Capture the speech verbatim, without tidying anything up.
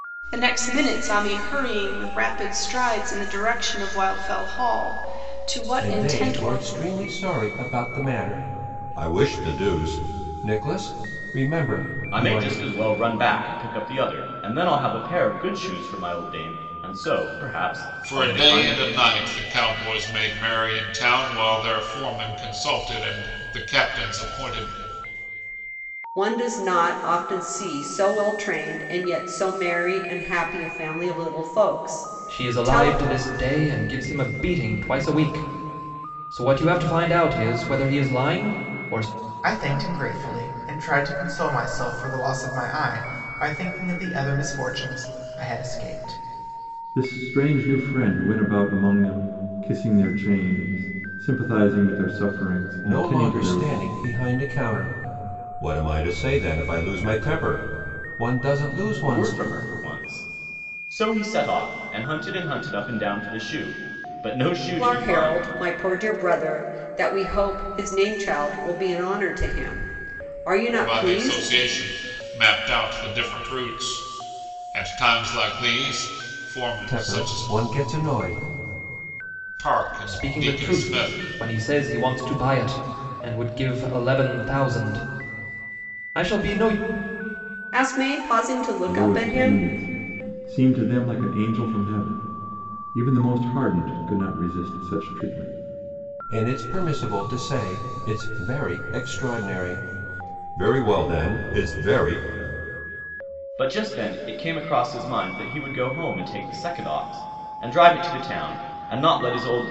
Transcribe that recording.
The next minute saw me hurrying with rapid strides in the direction of Wildfell Hall. To what and intent they were extremely sorry about the matter. I wish the deuce. Nicholas, remember... I may just as well run back and pick up the other, and then I'll have a pair of good shoes for my old dame, and so, perhaps... For a day and a night the cowboys made merry in town while their foreman consulted and the captains appointed. One does not often see so well trained and yet so merry and happy a family of little folks. She is alive to this day and gives him a beating twice a week. So what you have to find out is whether he is lying or... I thanked him gratefully and tried to console myself for the loss of my eye by thinking of the other misfortunes I had escaped. This strange new friend went about among them, kissing their chains, sympathizing with their sufferings, and no longer standing behind a counter. What am I to say then if I lose my temper? One doesn't lose one's temper for once. So he set off, and hunted and hunted up and down for the shoe, but no shoe to find. Harold, my poor dear brother, that we hope his name child will be an honor to him. Are you not By pleased? The association mapped out the different routes. At times like these, foremen such as one gets annoyed. Park and Speaking the truth, Smith. When he says he wants to buy it, and would give eleven thousand. I shall be no... asked May, pausing to look up at him. Seemed to them like an angel from heaven. Even the most hardened could not resist such treatment. And it's permissible to say it's very extraordinary. Very well then, it's very... But just then it came across his mind that he would go home and take the second ox, and drive it to the town, and not let his old